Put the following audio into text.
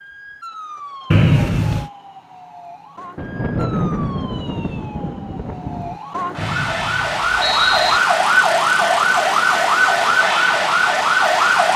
(no speech)